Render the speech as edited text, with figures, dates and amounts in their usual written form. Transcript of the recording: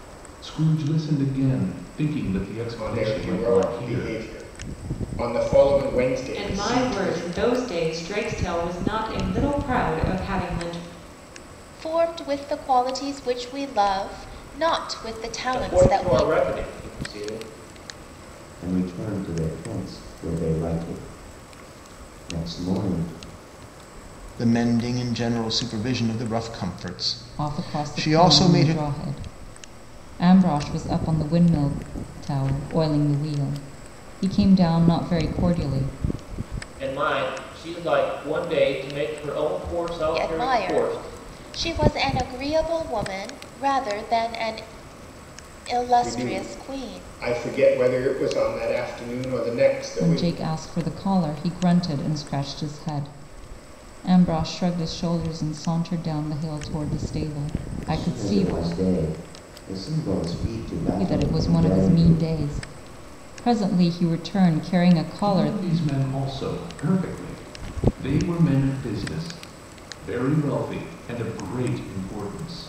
Scrooge listened again, thinking that the explanation went like here. On the following Wednesday. And my word, in those days, Drakestail was not a little proud of having been formed with the qualities which we love, not with the talents that we revenue. And returned to their tents where they lighted. Next morning, the mending and general supervision of the rough comforts. Off across the she also made it. Ambrosch was up on the windmill tower, oiling the wheel. He came down not very cordially. And mine, she'd like one day to make her own poor solitary course. She was an agreeable woman rather than an illustrious queen. I forget whether it was on that afternoon or the next. When Jake asked for the collar, he grunted and scratched his head. Ambrosch shrugged his shoulders and sauntered down the hill toward the stable. I could see that it was one of his mean days. Presently he returned, carrying a collar. These men also, perfectly. They were men of business, very wealthy and of great importance.